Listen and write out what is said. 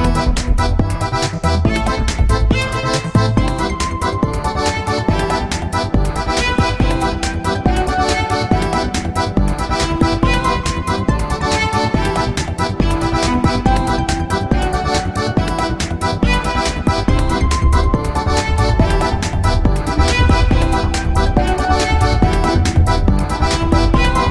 (no speech)